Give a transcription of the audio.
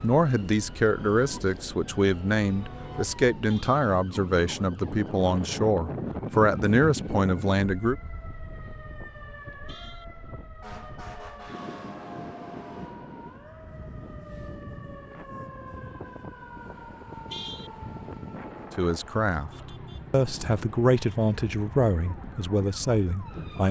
Nor had these characteristics, which we have named, escaped entire observation of the people on shore, for at the nearest point of land a group to his craft. First have the great advantage of rowing as well as sailing.